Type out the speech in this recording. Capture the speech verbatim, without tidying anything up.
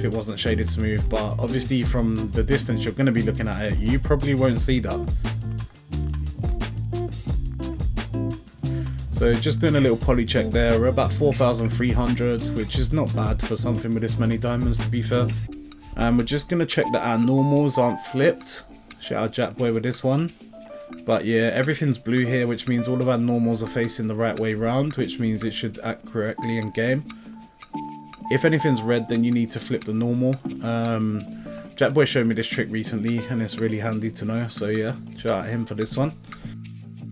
if it wasn't shaded smooth, but obviously from the distance you're going to be looking at it, you probably won't see that. So just doing a little poly check there, we're about four thousand three hundred, which is not bad for something with this many diamonds, to be fair. And we're just going to check that our normals aren't flipped. Shout out Jack Boy with this one. But yeah, everything's blue here, which means all of our normals are facing the right way round, which means it should act correctly in game. If anything's red, then you need to flip the normal. Um, Jack Boy showed me this trick recently, and it's really handy to know. So yeah, shout out him for this one.